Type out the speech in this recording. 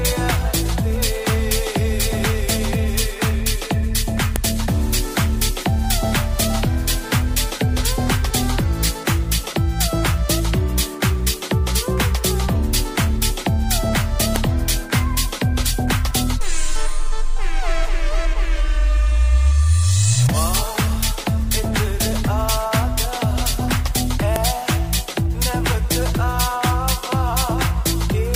(no speech)